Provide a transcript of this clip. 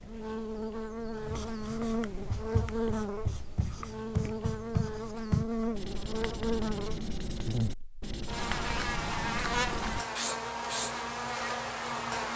(no speech)